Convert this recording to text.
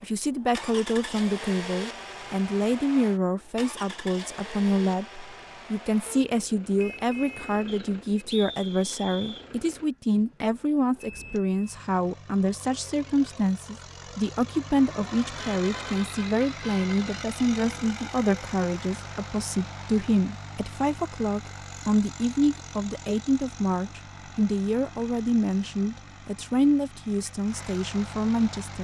You sit back a little from the table and lay the mirror face upwards upon your lap. You can see as you deal every card that you give to your adversary. It is within everyone's experience how, under such circumstances, the occupant of each carriage can see very plainly the passengers in the other carriages opposite to him. At 5 o'clock on the evening of the 18th of March, in the year already mentioned, a train left Euston Station for Manchester.